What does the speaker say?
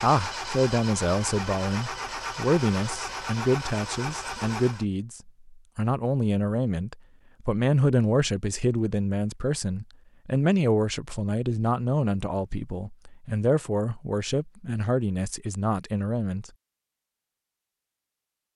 So Damozel, said Balin, worthiness, and good touches, and good deeds, are not only in arrayment, but manhood and worship is hid within man's person, and many a worshipful knight is not known unto all people, and therefore worship and hardiness is not in arrayment.